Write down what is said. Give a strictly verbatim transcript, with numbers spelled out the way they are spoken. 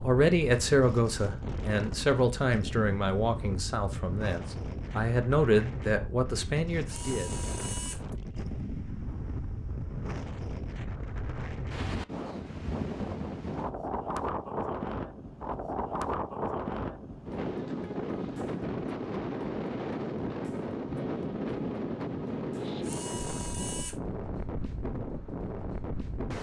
Already at Saragossa, and several times during my walking south from thence, I had noted that what the Spaniards did